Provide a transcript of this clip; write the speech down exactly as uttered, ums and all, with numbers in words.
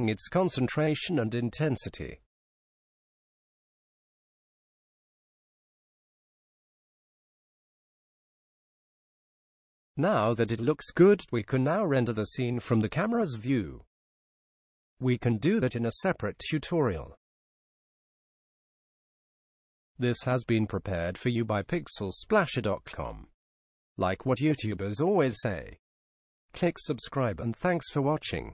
its concentration and intensity. Now that it looks good, we can now render the scene from the camera's view. We can do that in a separate tutorial. This has been prepared for you by Pixel Splasher dot com. Like what YouTubers always say, click subscribe and thanks for watching.